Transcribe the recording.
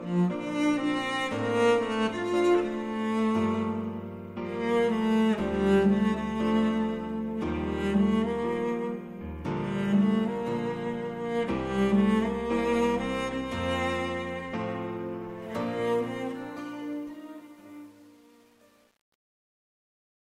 (no speech)